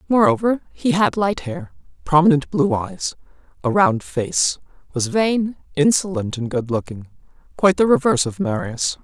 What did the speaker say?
Moreover, he had light hair, prominent blue eyes, a round face, was vain, insolent, and good-looking, quite the reverse of Marius.